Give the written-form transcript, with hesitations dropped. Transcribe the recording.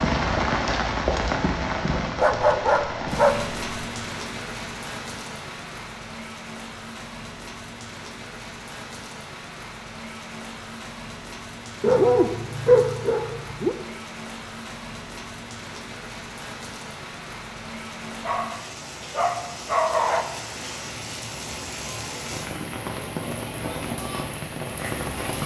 (no speech)